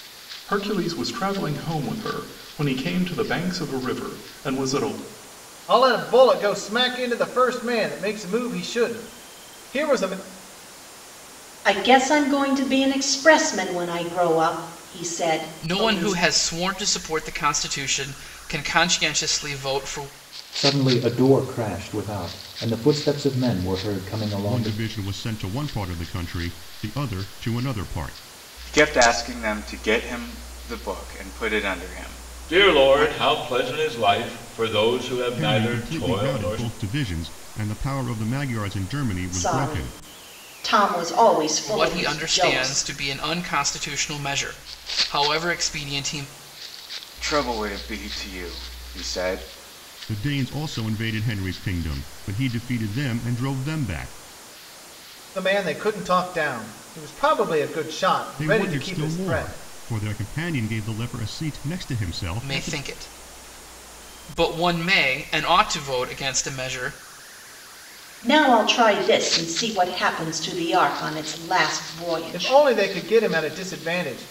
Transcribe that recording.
Hercules was traveling home with her when he came to the banks of a river and was at all. I'll let a bullet go smack into the first man that makes a move he shouldn't. Here was a... I guess I'm going to be an expressman when I grow up, he said. No one who has sworn to support the Constitution can conscientiously vote for... Suddenly a door crashed without, and the footsteps of men were heard coming along. One division was sent to one part of the country, the other to another part. He kept asking them to get him the book and put it under him. Dear Lord, how pleasant is life for those who have neither toil nor... both divisions, and the power of the Magyars in Germany was broken. Tom was always full what of he understands jokes. To be an unconstitutional measure, however expedient he... Trouble would it be to you, he said. The Danes also invaded Henry's kingdom, but he defeated them and drove them back. The man they couldn't talk down. He was probably a good shot, ready to keep his threat. For their companion gave the leper a seat next to himself. May think it. But one may and ought to vote against a measure. Now I'll try this and see what happens to the Ark on its last voyage. If only they could get him at a disadvantage,